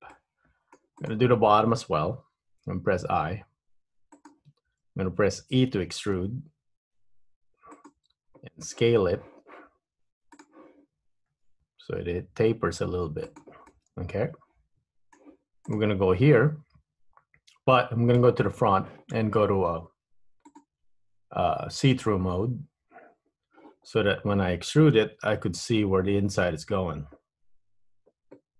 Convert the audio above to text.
I'm going to do the bottom as well. I'm going to press I. I'm going to press E to extrude and scale it so it tapers a little bit. Okay. We're going to go here, but I'm going to go to the front and go to a see-through mode so that when I extrude it, I could see where the inside is going.